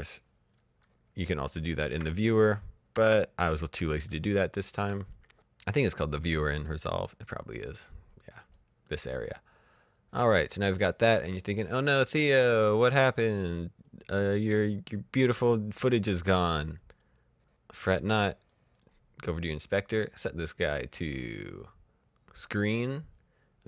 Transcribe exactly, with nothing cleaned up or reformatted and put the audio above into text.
You can also do that in the viewer, but I was too lazy to do that this time. I think it's called the viewer in Resolve. It probably is. Yeah, this area. All right, so now we've got that, and you're thinking, oh no, Theo, what happened? Uh, your your beautiful footage is gone. Fret not. Go over to your inspector. Set this guy to screen.